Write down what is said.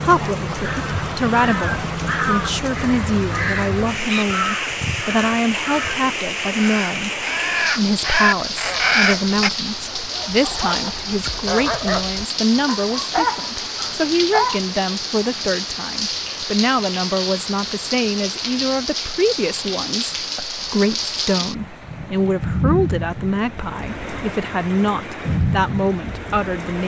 Hop, little cricket, to Ratibor, and chirp in his ear that I love him only, but that I am held captive by the man in his palace under the mountains." This time, to his great annoyance, the number was different, so he reckoned them for the third time. But now the number was not the same as either of the previous ones. A great stone, and would have hurled it at the magpie if it had not that moment uttered the